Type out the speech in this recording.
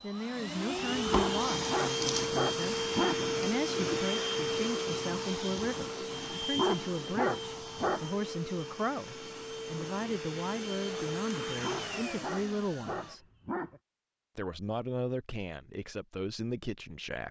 Then there is no time to be lost, answered the princess, and as she spoke she changed herself into a river, the prince into a bridge, the horse into a crow, and divided the wide road beyond the bridge into 3 little ones. There was not another can except those in the kitchen shack.